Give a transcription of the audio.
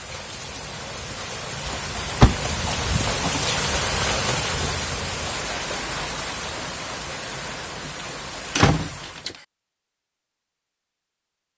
(no speech)